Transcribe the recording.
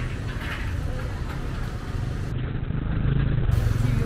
(no speech)